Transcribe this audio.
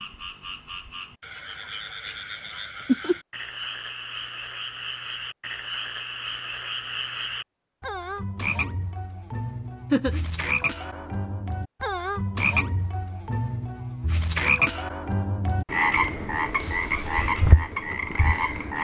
(no speech)